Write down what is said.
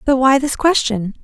But why this question?